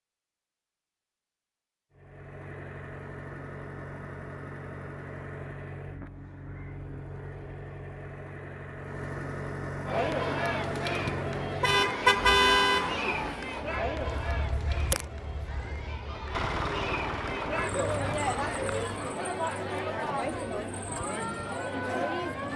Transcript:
(no speech)